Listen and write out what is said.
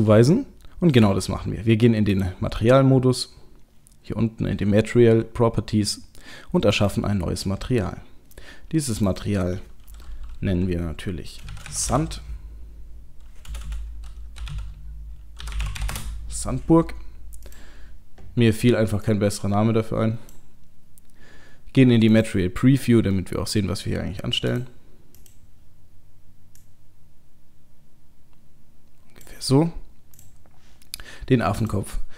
zuweisen. Und genau das machen wir. Wir gehen in den Materialmodus, hier unten in die Material Properties und erschaffen ein neues Material. Dieses Material nennen wir natürlich Sand. Sandburg. Mir fiel einfach kein besserer Name dafür ein. Gehen in die Material Preview, damit wir auch sehen, was wir hier eigentlich anstellen. Ungefähr so. Den Affenkopf